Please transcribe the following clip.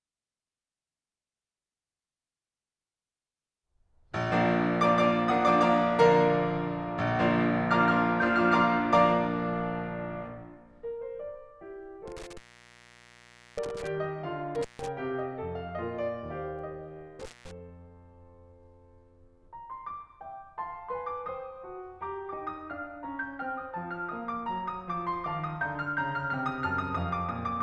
(no speech)